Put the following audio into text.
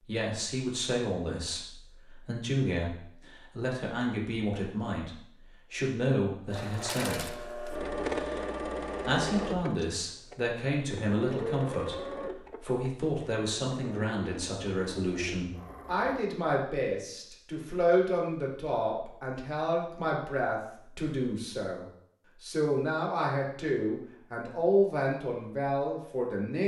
Yes, he would say all this, and Julia, let her anger be what it might, should know that he had said it. As he planned this, there came to him a little comfort, for he thought there was something grand in such a resolution. I did my best to float on the top and held my breath to do so. So now I had to, and all went on well for the next